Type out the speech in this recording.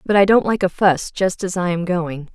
but I don't like a fuss just as I am going.